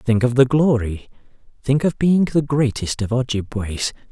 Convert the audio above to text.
Think of the glory. Think of being the greatest of Ojibways,